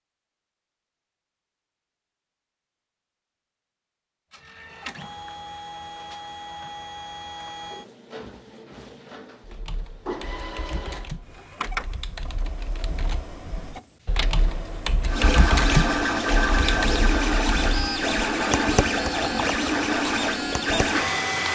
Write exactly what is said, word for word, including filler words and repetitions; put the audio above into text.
(no speech)